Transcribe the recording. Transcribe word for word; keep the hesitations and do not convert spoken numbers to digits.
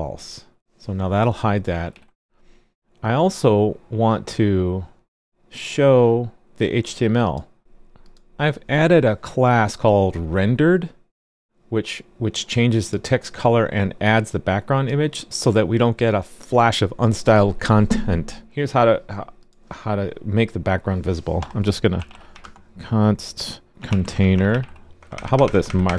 false. So now that'll hide that. I also want to show the H T M L. I've added a class called rendered, which which changes the text color and adds the background image so that we don't get a flash of unstyled content. Here's how to how, how to make the background visible. I'm just gonna const container. How about this mark